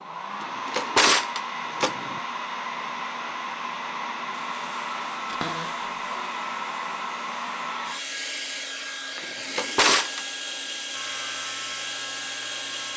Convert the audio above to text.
(no speech)